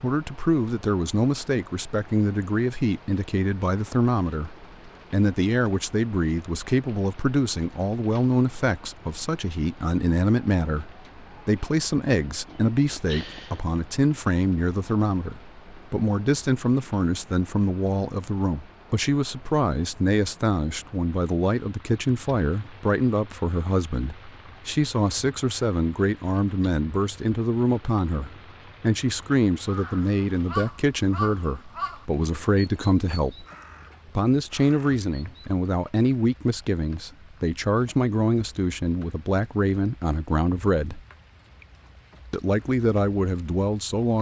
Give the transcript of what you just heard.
In order to prove that there was no mistake respecting the degree of heat indicated by the thermometer, and that the air which they breathed was capable of producing all the well-known effects of such a heat on inanimate matter, they placed some eggs and a beefsteak upon a tin frame near the thermometer, but more distant from the furnace than from the wall of the room. But she was surprised, nay astonished, when by the light of the kitchen fire, brightened up for her husband, she saw 6 or 7 great armed men burst into the room upon her, and she screamed so that the maid in the back kitchen heard her, but was afraid to come to help. Upon this chain of reasoning, and without any weak misgivings, they charged my growing escutcheon with a black raven on a ground of red. Is it likely that I would have dwelled so long